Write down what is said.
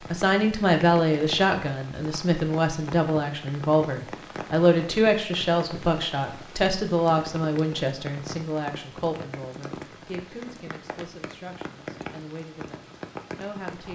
Assigning to my valet the shotgun and the Smith & Wesson double-action revolver, I loaded 2 extra shells with buckshot, tested the locks on my Winchester and single-action Colt revolver, gave Coonskin explicit instructions, and awaited events. No habitation